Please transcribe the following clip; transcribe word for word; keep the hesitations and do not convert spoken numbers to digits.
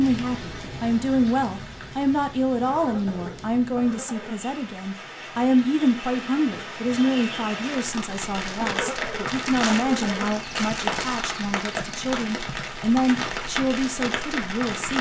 I'm happy. I am doing well. I am not ill at all anymore. I am going to see Cosette again. I am even quite hungry. It is nearly five years since I saw her last, but you cannot imagine how much attached one gets to children. And then she will be so pretty, you will see.